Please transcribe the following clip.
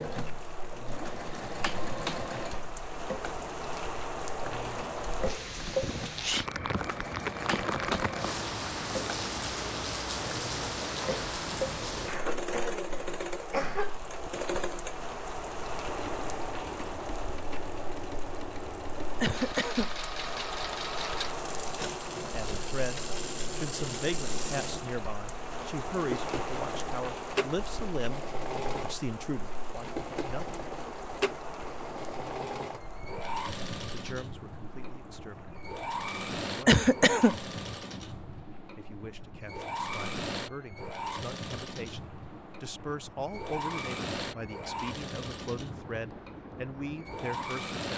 As a threat, should some vagrant pass nearby, she hurries toward the watchtower, lifts a limb, watch the intruder like nothing. The germs were completely exterminated. However, if you wish to capture the spider by averting her, start the invitation, disperse all over the neighborhood by the expedient of the floating thread, and weave their first attempt